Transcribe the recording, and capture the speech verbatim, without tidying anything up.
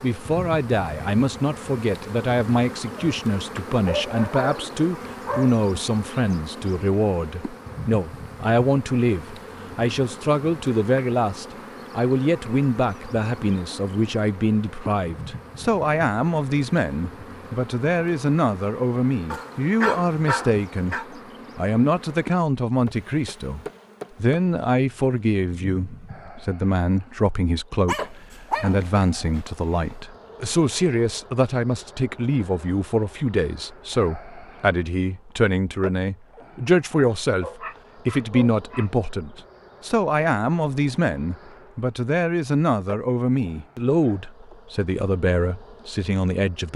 Before I die, I must not forget that I have my executioners to punish, and perhaps too, who knows, some friends to reward. No, I want to live. I shall struggle to the very last. I will yet win back the happiness of which I have been deprived. So I am of these men, but there is another over me. You are mistaken. I am not the Count of Monte Cristo. Then I forgive you, said the man, dropping his cloak and advancing to the light. So serious that I must take leave of you for a few days. So, added he, turning to Renée, judge for yourself, if it be not important. So I am of these men, but there is another over me. Lord, said the other bearer, sitting on the edge of the